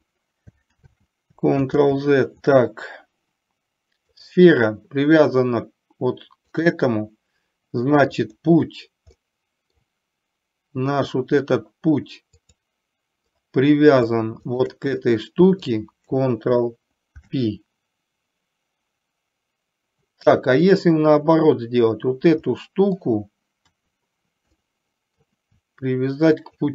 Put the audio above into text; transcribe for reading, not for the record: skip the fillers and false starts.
Ctrl-Z. Так. Сфера привязана вот к этому. Значит, путь. Наш вот этот путь привязан вот к этой штуке. Ctrl-P. Так, а если наоборот сделать, вот эту штуку привязать к пути.